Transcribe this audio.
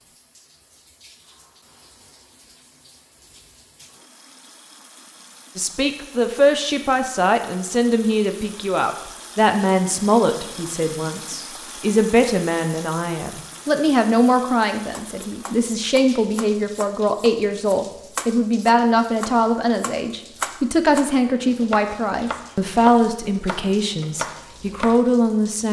Speak for the first ship I sight and send him here to pick you up. That man Smollett, he said once, is a better man than I am. Let me have no more crying then, said he. This is shameful behaviour for a girl 8 years old. It would be bad enough in a child of Anna's age. He took out his handkerchief and wiped her eyes. The foulest imprecations, he crawled along the sand.